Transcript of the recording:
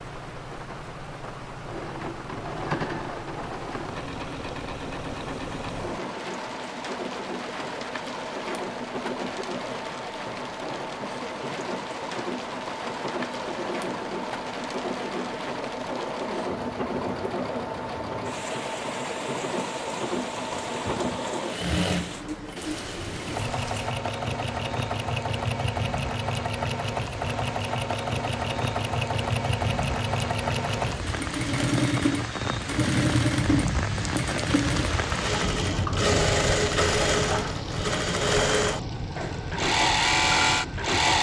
(no speech)